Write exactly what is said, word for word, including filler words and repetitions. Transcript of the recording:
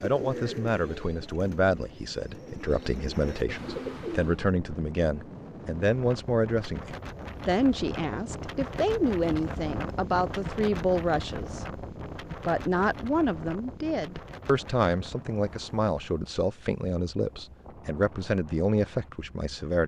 "I don't want this matter between us to end badly," he said, interrupting his meditations, then returning to them again, and then once more addressing me. Then she asked if they knew anything about the three bulrushes, but not one of them did. First time, something like a smile showed itself faintly on his lips, and represented the only effect which my severity